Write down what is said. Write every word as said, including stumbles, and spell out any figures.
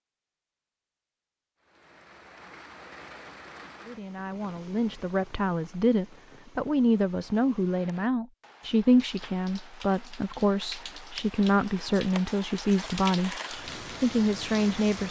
Liddy and I want to lynch the reptile as did it, but we neither of us know who laid him out. She thinks she can, but, of course, she cannot be certain until she sees the body. Thinking his strange neighbor